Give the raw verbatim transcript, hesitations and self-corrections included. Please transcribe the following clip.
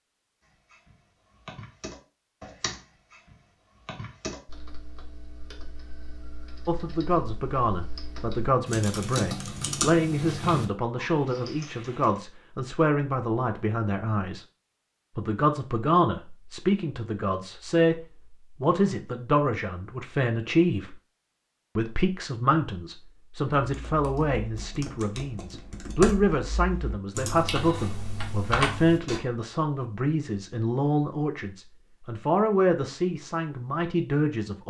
Oath of the gods of Pegana, that the gods may never break, laying his hand upon the shoulder of each of the gods, and swearing by the light behind their eyes. But the gods of Pegana, speaking to the gods, say, what is it that Dorozhand would fain achieve? With peaks of mountains, sometimes it fell away in steep ravines. Blue rivers sang to them as they passed above them, while very faintly came the song of breezes in lone orchards, and far away the sea sang mighty dirges of